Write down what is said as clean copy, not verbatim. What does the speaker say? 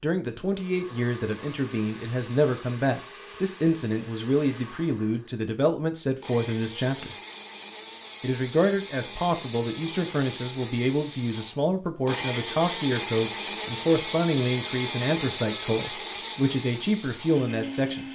During the 28 years that have intervened, it has never come back. This incident was really the prelude to the developments set forth in this chapter. It is regarded as possible that Eastern Furnaces will be able to use a smaller proportion of the costlier coke and correspondingly increase in anthracite coal, which is a cheaper fuel in that section.